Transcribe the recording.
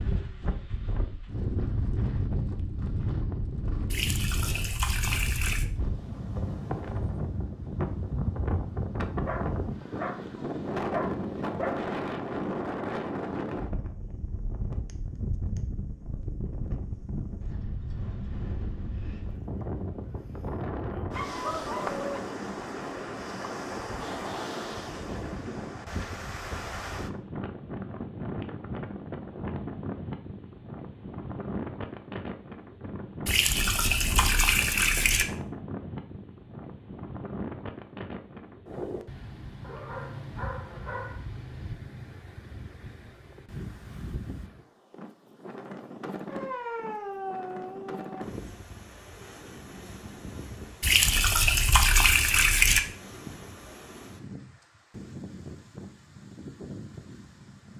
(no speech)